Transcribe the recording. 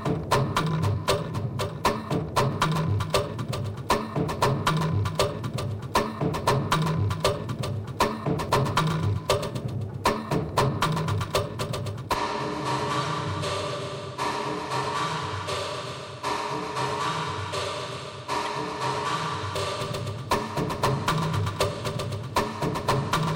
(no speech)